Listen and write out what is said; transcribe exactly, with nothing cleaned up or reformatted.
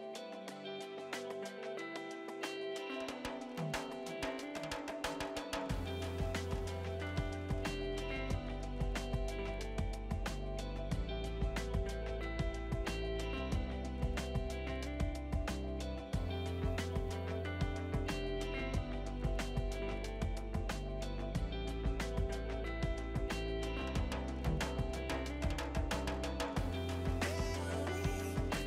(no speech)